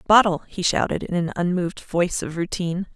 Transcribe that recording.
"Bottle," he shouted in an unmoved voice of routine.